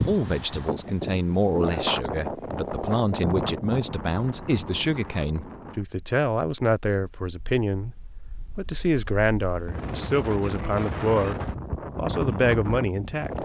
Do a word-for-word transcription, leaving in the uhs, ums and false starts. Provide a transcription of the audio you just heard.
All vegetables contain more or less sugar, but the plant in which it most abounds is the sugar cane. Truth to tell, I was not there for his opinion, but to see his granddaughter. The silver was upon the floor, also the bag of money intact.